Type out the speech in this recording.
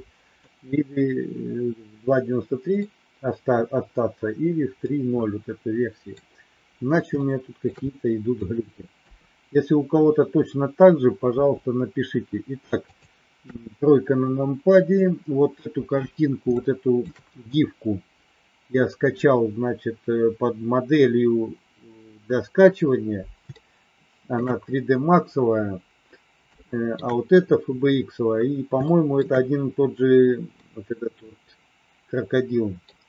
Иви 2.93 остаться, Иви в 3.0, вот эта версия. Иначе у меня тут какие-то идут глюки. Если у кого-то точно так же, пожалуйста, напишите. Итак, тройка на нампаде. Вот эту картинку, вот эту гифку я скачал, значит, под моделью для скачивания. Она 3D Max'овая. А вот это FBX-овая. И, по-моему, это один и тот же вот этот вот крокодил.